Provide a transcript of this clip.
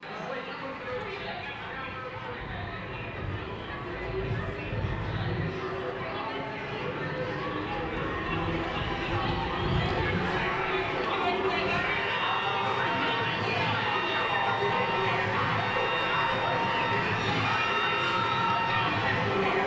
(no speech)